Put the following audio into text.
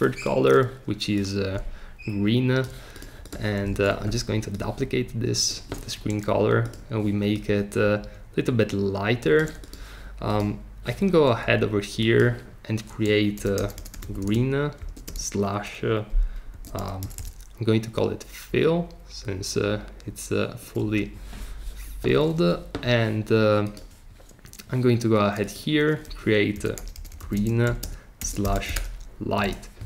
third color, which is green, and I'm just going to duplicate this green color, and we make it a little bit lighter. I can go ahead over here and create green slash, I'm going to call it fill, since it's fully filled, and I'm going to go ahead here, create green slash light.